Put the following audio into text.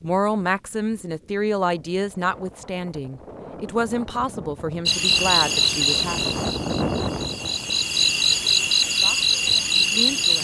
Moral maxims and ethereal ideas notwithstanding, it was impossible for him to be glad that she was happy.